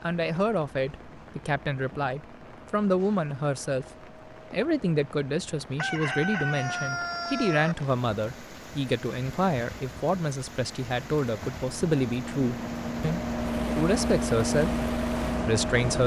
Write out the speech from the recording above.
And I heard of it, the captain replied, from the woman herself. Everything that could distress me she was ready to mention. Kitty ran to her mother, eager to inquire if what Mrs. Presty had told her could possibly be true. Who respects herself, restrains herself,